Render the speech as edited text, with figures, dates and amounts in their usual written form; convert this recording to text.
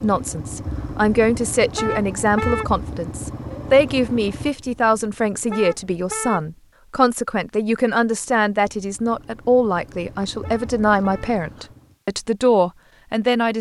Nonsense. I'm going to set you an example of confidence. They give me 50,000 francs a year to be your son. Consequently, you can understand that it is not at all likely I shall ever deny my parent. At the door, and then I